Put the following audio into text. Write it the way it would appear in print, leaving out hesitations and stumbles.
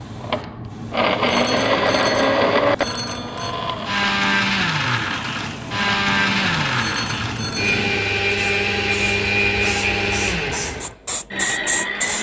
(no speech)